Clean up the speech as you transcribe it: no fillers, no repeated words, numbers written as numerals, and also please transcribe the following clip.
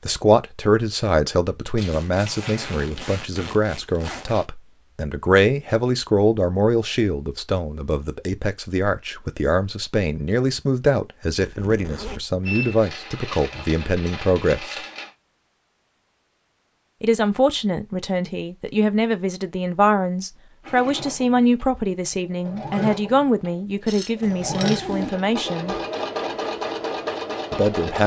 The squat, turreted sides held up between them a mass of masonry with bunches of grass growing at the top, and a grey, heavily scrolled armorial shield of stone above the apex of the arch, with the arms of Spain nearly smoothed out as if in readiness for some new device typical of the impending progress. "It is unfortunate," returned he, "that you have never visited the environs, for I wish to see my new property this evening, and had you gone with me, you could have given me some useful information." The bedroom